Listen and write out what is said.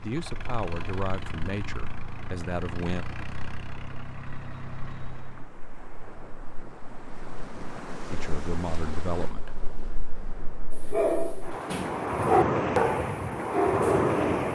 The use of power derived from nature is that of wind. Nature of the modern development.